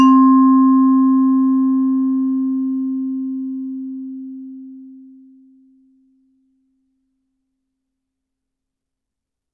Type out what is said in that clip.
(no speech)